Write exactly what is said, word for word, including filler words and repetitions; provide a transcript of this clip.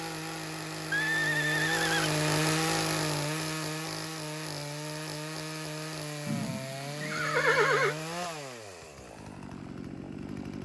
(no speech)